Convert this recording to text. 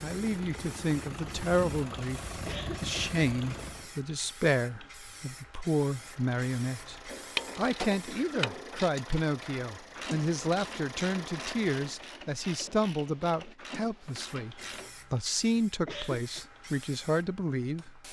I leave you to think of the terrible grief, the shame, the despair of the poor marionette. I can't either, cried Pinocchio, and his laughter turned to tears as he stumbled about helplessly. A scene took place which is hard to believe,